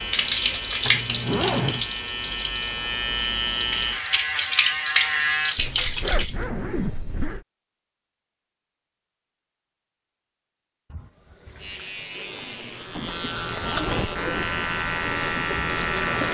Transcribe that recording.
(no speech)